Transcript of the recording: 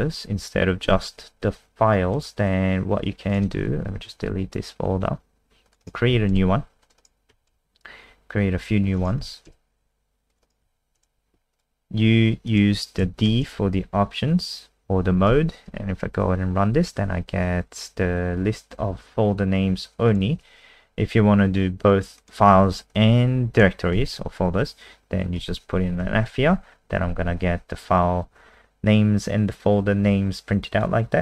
folders instead of just the files, then what you can do, let me just delete this folder, create a new one, create a few new ones. You use the D for the options or the mode, and if I go ahead and run this, then I get the list of folder names only. If you want to do both files and directories or folders, then you just put in an F here. Then I'm gonna get the file names and the folder names printed out like that.